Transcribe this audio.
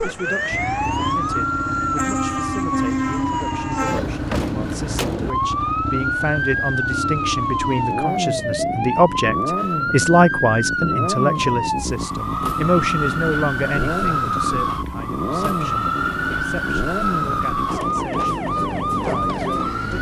This reduction, if permitted, would much facilitate the introduction of the notion of a one system, which, being founded on the distinction between the consciousness and the object, is likewise an intellectualist system. Emotion is no longer anything but a certain kind of perception. The perception of organic sensations.